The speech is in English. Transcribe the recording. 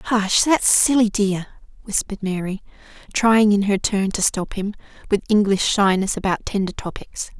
"Hush, that's silly, dear," whispered Mary, trying in her turn to stop him, with English shyness about tender topics.